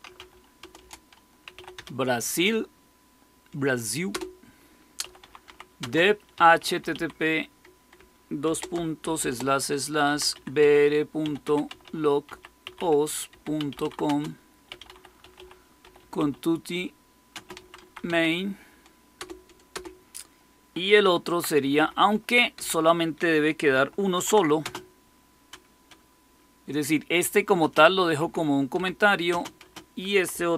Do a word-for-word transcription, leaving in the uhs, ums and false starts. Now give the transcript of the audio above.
Brasil, Brasil, dep http dos puntos slash slash br punto locos punto com con tutti main, y el otro sería, aunque solamente debe quedar uno solo, es decir, este como tal lo dejo como un comentario y este otro